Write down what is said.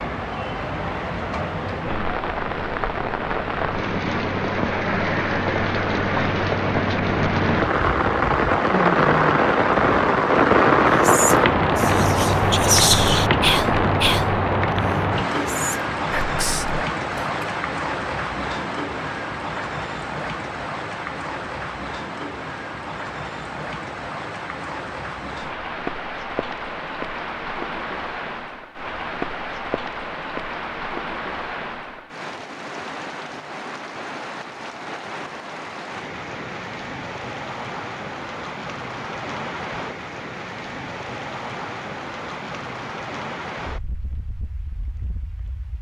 (no speech)